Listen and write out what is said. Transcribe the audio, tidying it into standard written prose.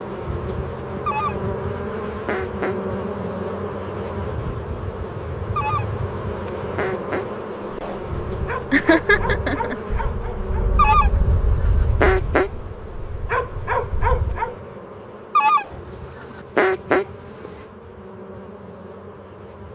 (no speech)